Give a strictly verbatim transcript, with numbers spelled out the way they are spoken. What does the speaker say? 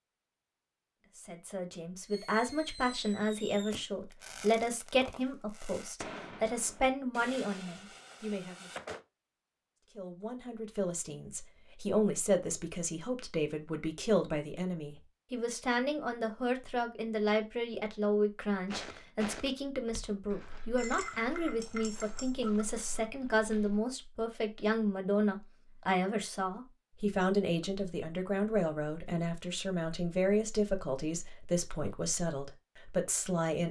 said Sir James with as much passion as he ever showed. "Let us get him a post. Let us spend money on him." "You may have him. Kill one hundred Philistines." He only said this because he hoped David would be killed by the enemy. He was standing on the hearthrug in the library at Lowick Grange and speaking to Mister Brooke. "You are not angry with me for thinking Missus Second Cousin the most perfect young Madonna I ever saw?" He found an agent of the Underground Railroad, and after surmounting various difficulties, this point was settled. But sly and